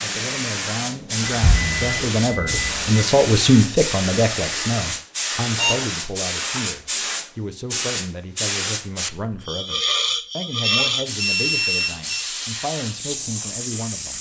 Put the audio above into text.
But the little mare ground and ground, faster than ever, and the salt was soon thick on the deck like snow. Hans started to pull out his finger. He was so frightened that he felt as if he must run forever. The dragon had more heads than the biggest of the giants, and fire and smoke came from every one of them.